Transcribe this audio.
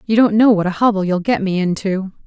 You don't know what a hobble you'll get me into.